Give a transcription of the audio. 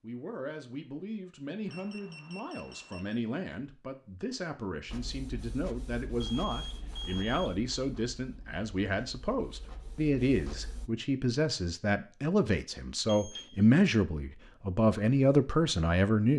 We were, as we believed, many hundred miles from any land, but this apparition seemed to denote that it was not, in reality, so distant as we had supposed. It is which he possesses that elevates him so immeasurably above any other person I ever knew.